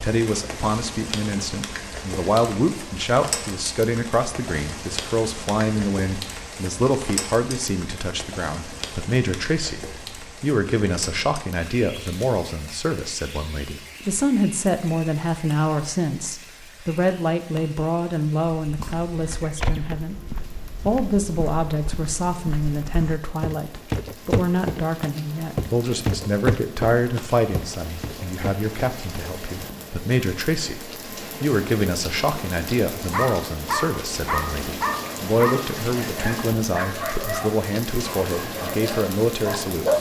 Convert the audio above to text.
Teddy was upon his feet in an instant, and with a wild whoop and shout, he was scudding across the green, his curls flying in the wind, and his little feet hardly seeming to touch the ground. "But Major Tracy, you are giving us a shocking idea of the morals in the service," said one lady. The sun had set more than half an hour since. The red light lay broad and low in the cloudless western heaven. All visible objects were softening in the tender twilight, but were not darkening yet. "Soldiers must never get tired of fighting, Sonny, and you have your captain to help you." "But Major Tracy, you are giving us a shocking idea of the morals in the service," said one lady. The boy looked at her with a twinkle in his eye, put his little hand to his forehead, and gave her a military salute.